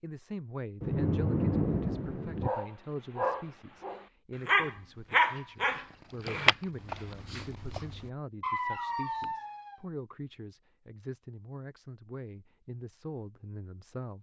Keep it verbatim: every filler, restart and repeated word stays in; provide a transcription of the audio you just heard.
In the same way, the angelic intellect is perfected by intelligible species, in accordance with its nature, whereas the human intellect is in potentiality to such species. Corporeal creatures exist in a more excellent way in the soul than in themselves.